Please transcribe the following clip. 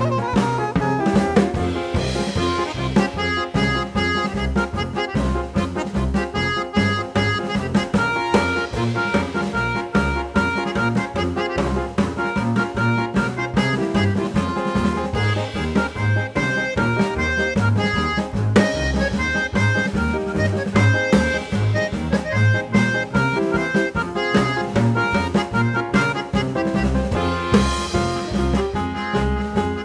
(no speech)